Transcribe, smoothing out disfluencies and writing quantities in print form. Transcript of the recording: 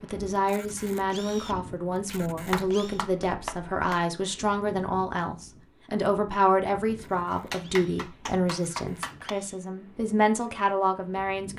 but the desire to see Magdalen Crawford once more and to look into the depths of her eyes was stronger than all else, and overpowered every throb of duty and resistance. Criticism. His mental catalog of Marian's